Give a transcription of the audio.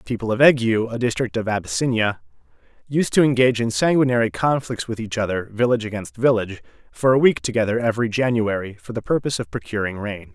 People of Egu, a district of Abyssinia, used to engage in sanguinary conflicts with each other, village against village, for a week together every January for the purpose of procuring rain.